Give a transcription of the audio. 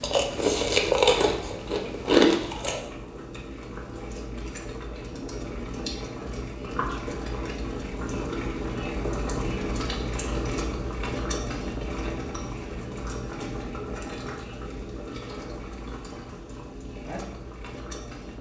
(no speech)